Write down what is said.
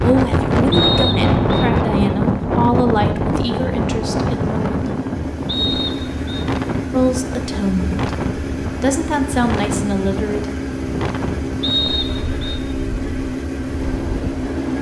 Oh, have you really done it? Cried Diana, all alight with eager interest in the world. Earl's Atonement. Doesn't that sound nice and illiterate?